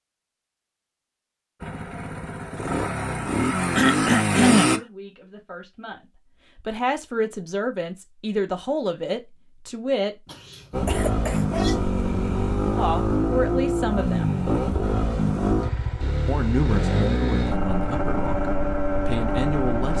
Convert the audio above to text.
week of the first month, but has for its observance either the whole of it, to wit, or at least some of them. More numerous men who are on the upper block pay an annual less